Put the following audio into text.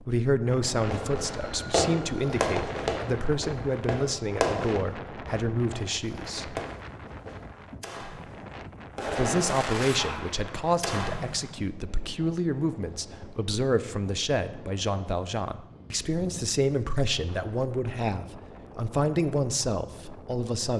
We heard no sound of footsteps, which seemed to indicate that the person who had been listening at the door had removed his shoes. Was this operation which had caused him to execute the peculiar movements observed from the shed by Jean Valjean? Experienced the same impression that one would have on finding oneself all of a sudden